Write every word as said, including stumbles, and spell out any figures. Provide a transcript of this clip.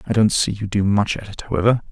I don't see you do much at it, however.